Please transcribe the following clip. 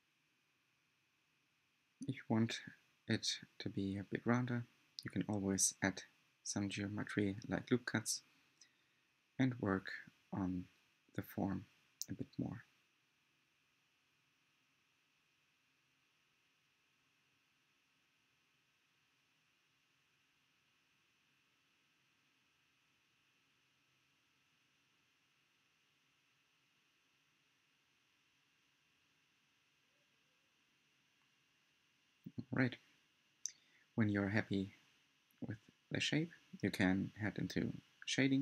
If you want it to be a bit rounder, you can always add some geometry like loop cuts and work on the form a bit more. Right. When you're happy with the shape, you can head into shading.